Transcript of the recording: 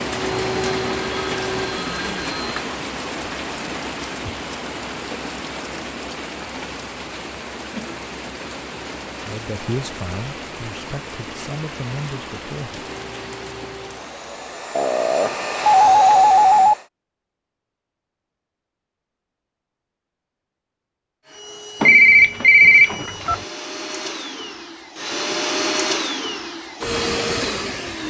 I bet he is fine. He respected some of the members before him.